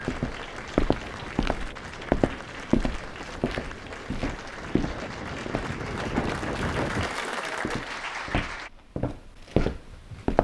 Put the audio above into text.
(no speech)